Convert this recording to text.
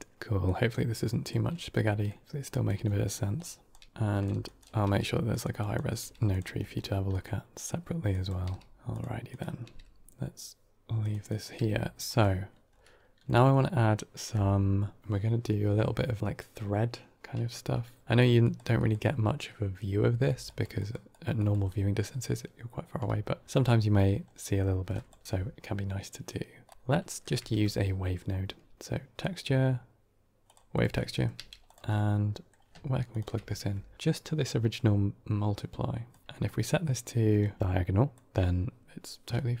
Cool, hopefully this isn't too much spaghetti, so it's still making a bit of sense. And I'll make sure that there's like a high-res node tree for you to have a look at separately as well. Alrighty then, let's leave this here. So now I want to add some, we're going to do a little bit of like thread kind of stuff. I know you don't really get much of a view of this because at normal viewing distances you're quite far away, but sometimes you may see a little bit, so it can be nice to do. Let's just use a wave node. So texture, wave texture, and where can we plug this in? Just to this original multiply. And if we set this to diagonal, then it's totally